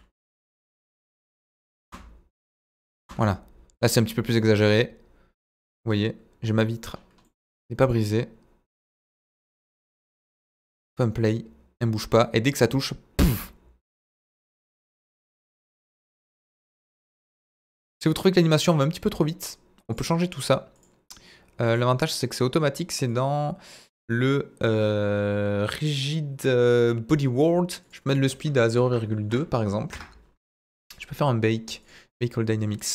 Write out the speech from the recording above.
Voilà. Là, c'est un petit peu plus exagéré. Vous voyez, j'ai ma vitre. Elle n'est pas brisée. Fun play. Elle ne bouge pas. Et dès que ça touche, pouf. Si vous trouvez que l'animation va un petit peu trop vite, on peut changer tout ça. L'avantage, c'est que c'est automatique. C'est dans le Rigid Body World. Je peux mettre le speed à 0,2 par exemple. Je peux faire un bake. Bake All Dynamics.